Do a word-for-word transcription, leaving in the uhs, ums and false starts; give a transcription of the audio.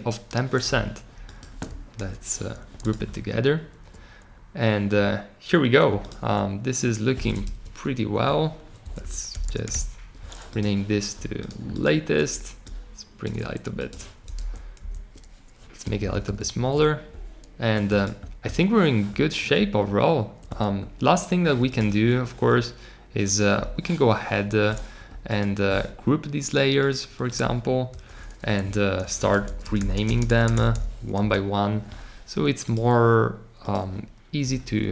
of ten percent. Let's uh, group it together. And uh, here we go. Um, this is looking pretty well. Let's just rename this to latest. Let's bring it a little bit. Let's make it a little bit smaller. And uh, I think we're in good shape overall. Um, last thing that we can do, of course, is uh, we can go ahead uh, and uh, group these layers, for example, and uh, start renaming them uh, one by one. So it's more um, easy to